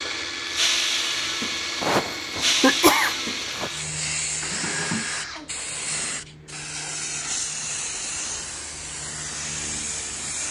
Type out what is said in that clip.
(no speech)